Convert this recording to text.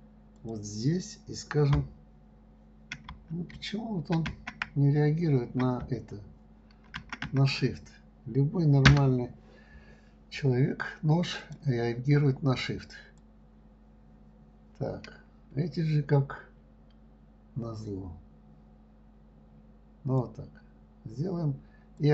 вот здесь и скажем, ну, почему вот он не реагирует на это, на Shift. Любой нормальный человек, нож, реагирует на Shift. Так, эти же как назло. Ну вот так. Сделаем.